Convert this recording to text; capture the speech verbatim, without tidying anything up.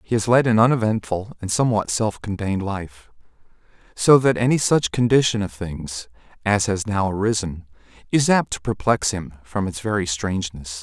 He has led an uneventful and somewhat self-contained life, so that any such condition of things as has now arisen is apt to perplex him from its very strangeness.